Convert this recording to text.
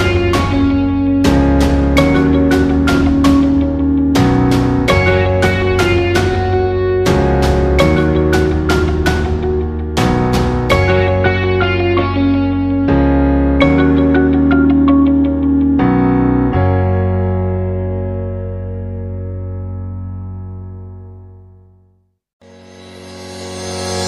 (no speech)